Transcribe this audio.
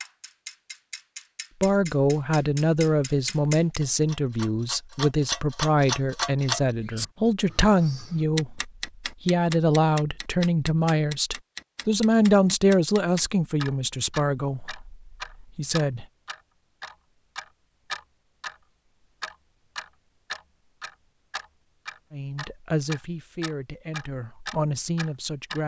Bargo had another of his momentous interviews with his proprietor and his editor. "Hold your tongue, you," he added aloud, turning to Myers. "There's a man downstairs asking for you, Mr. Spargo," he said. As if he feared to enter on a scene of such